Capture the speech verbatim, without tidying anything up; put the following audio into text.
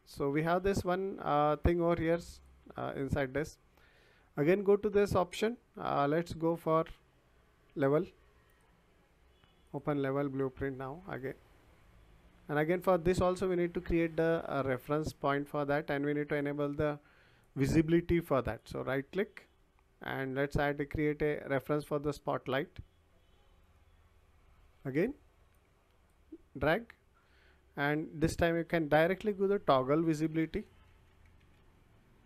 So we have this one uh, thing over here uh, inside this. Again, go to this option. Uh, let's go for level. Open level blueprint now again. And again, for this also we need to create the uh, reference point for that, and we need to enable the visibility for that. So right click and let's add to create a reference for the spotlight. Again, drag, and this time you can directly go the toggle visibility.